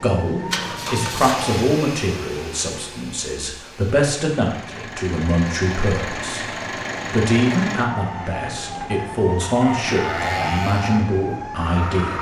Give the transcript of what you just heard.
Gold is perhaps of all material substances the best adapted to a monetary purpose, but even at that best it falls far short of an imaginable ideal.